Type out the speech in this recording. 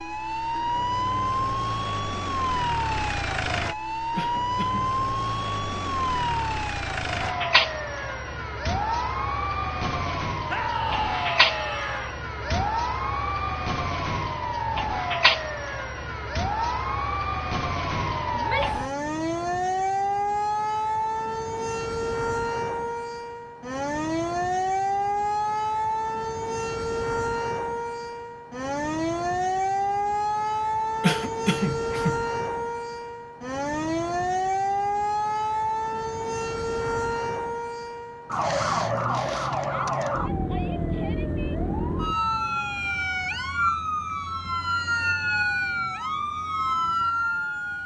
(no speech)